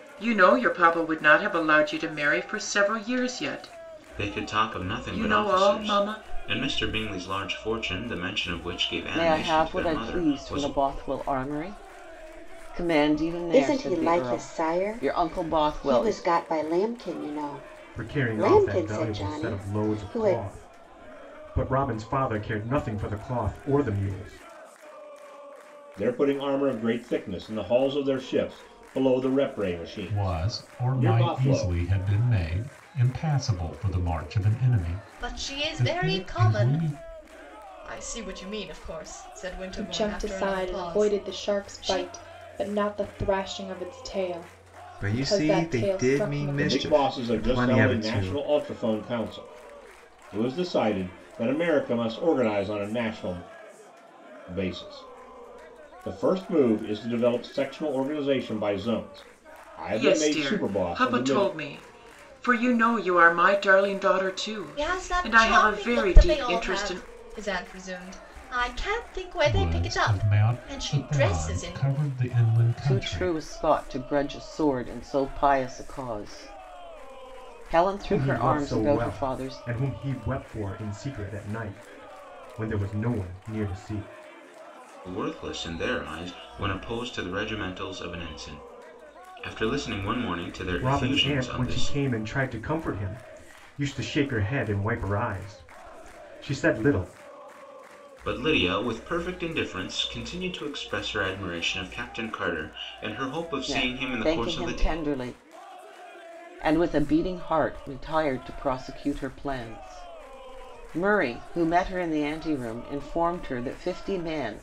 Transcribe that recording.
You know your papa would not have allowed you to marry for several years yet. They could talk of nothing but officers. You know all, Mama? And Mr. Bingley's large fortune, the mention of which gave animation to their mother. May I have what I please from the Bothwell Armory? Command even there. Isn't he like his sire? Your Uncle Bothwell. He was got by Lambkin, you know. For carrying off that valuable set of loads of cloth. But Robin's father cared nothing for the cloth or the mules. They're putting armor of great thickness in the hulls of their ships below the rep-ray machines. Was, or might easily have been made, impassable for the march of an enemy. But she is very common. I see what you mean, of course, said Winterbourne. He jumped aside and avoided the shark's bite, but not the thrashing of its tail. But you see, they did mean mischief. The big bosses are just held a National Ultrophone Council. It was decided that America must organize on a national basis. The first move is to develop sectional organization by zones. I have been made super boss. Papa told me. For you know you are my darling daughter too. Yes, that and I have a very deep interest in... His aunt resumed. I can't think where they pick it up. And she dresses in... Too true a Scot to grudge a sword in so pious a cause. Helen threw her arms about her father's... And whom he wept for in secret at night, when there was no one near to see. Worthless in their eyes when opposed to the regimentals of an ensign. After listening one morning to their effusions on this... Robin's aunt, when she came and tried to comfort him, used to shake her head and wipe her eyes. She said little. But Lydia, with perfect indifference, continued to express her admiration of Captain Carter and her hope of seeing him in the course of the day. Tenderly, and with a beating heart retired to prosecute her plans. Murray, who met her in the anteroom, informed her that 50 men